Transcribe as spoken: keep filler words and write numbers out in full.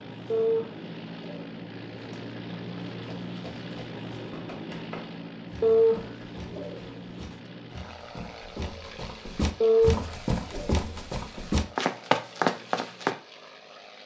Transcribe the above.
So,